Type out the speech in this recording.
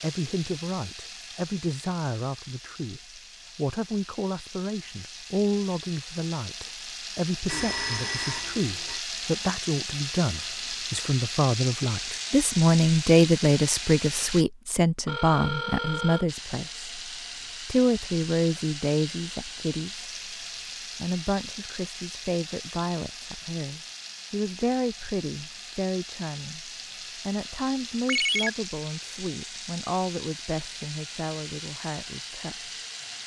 every hint of right, every desire after the truth, whatever we call aspiration, all longing for the light, every perception that this is true, that ought to be done, is from the Father of light. This morning David laid a sprig of sweet scented balm at his mother's place, 2 or 3 rosy daisies at Kitty's, and a bunch of Christy's favourite violets at hers. He was very pretty, very charming, and at times most lovable and sweet when all that was best in her sallow little heart was touched.